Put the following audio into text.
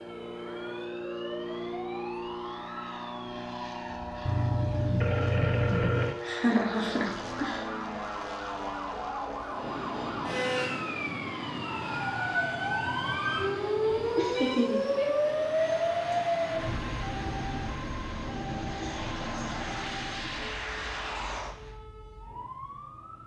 (no speech)